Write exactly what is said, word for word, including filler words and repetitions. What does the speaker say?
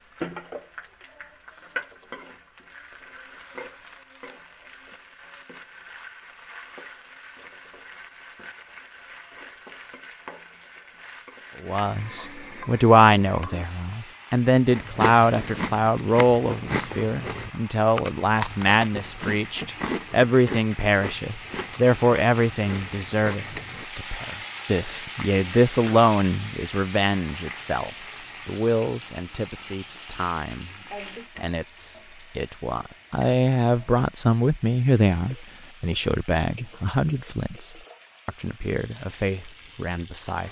Was. What do I know thereof? And then did cloud after cloud roll over the sphere, until at last madness breached. Everything perisheth, therefore everything deserveth to perish. This, yea, this alone is revenge itself, the will's antipathy to time, and its it was. I have brought some with me. Here they are. And he showed a bag, a hundred flints. Doctrine appeared, a faith ran beside.